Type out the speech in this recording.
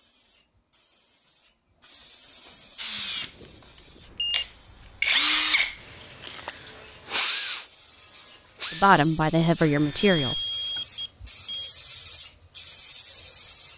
The bottom by the heavier material.